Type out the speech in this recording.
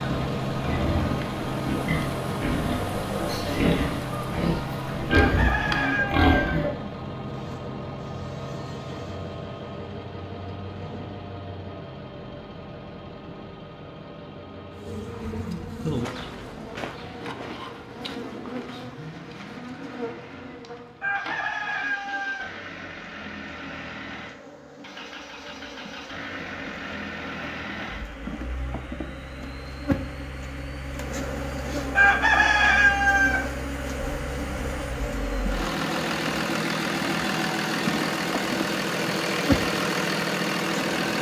(no speech)